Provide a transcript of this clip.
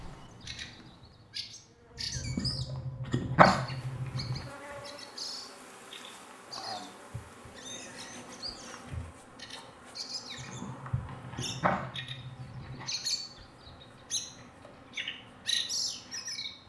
(no speech)